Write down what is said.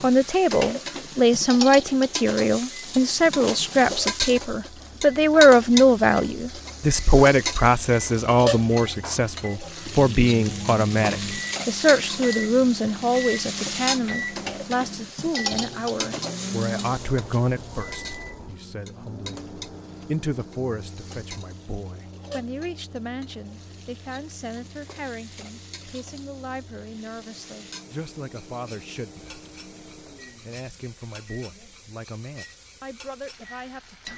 On the table lay some writing material and several scraps of paper, but they were of no value. This poetic process is all the more successful for being automatic. The search through the rooms and hallways of the tenement lasted fully an hour. Where I ought to have gone at first, he said humbly, into the forest to fetch my boy. When they reached the mansion, they found Senator Harrington pacing the library nervously. Just like a father should be. And ask him for my boy, like a man. My brother, if I have to